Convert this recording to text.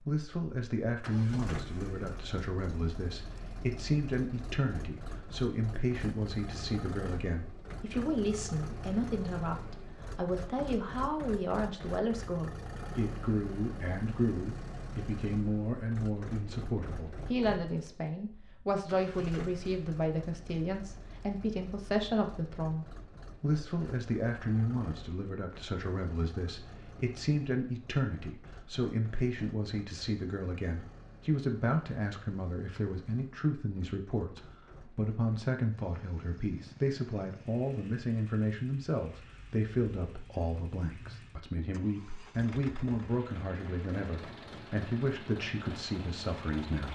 Blissful as the afternoon was delivered up to such a revel as this, it seemed an eternity, so impatient was he to see the girl again. If you will listen and not interrupt, I will tell you how the orange dwellers grow. It grew and grew. It became more and more insupportable. He landed in Spain, was joyfully received by the Castilians, and put in possession of the throne. Blissful as the afternoon was delivered up to such a revel as this, it seemed an eternity, so impatient was he to see the girl again. He was about to ask her mother if there was any truth in these reports, but upon second thought held her peace. They supplied all the missing information themselves. They filled up all the blanks. What made him weep, and weep more broken-heartedly than ever, and he wished that she could see his sufferings now.